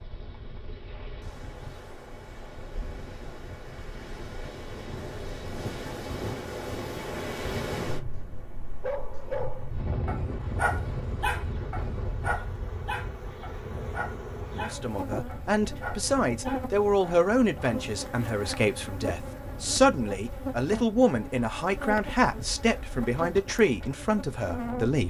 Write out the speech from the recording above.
A mother, and besides, there were all her own adventures and her escapes from death. Suddenly, a little woman in a high-crowned hat stepped from behind a tree in front of her. The leaf